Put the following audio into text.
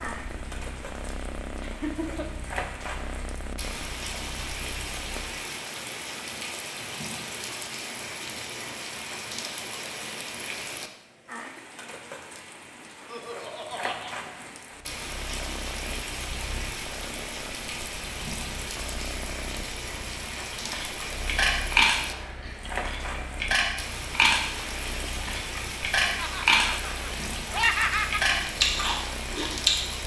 (no speech)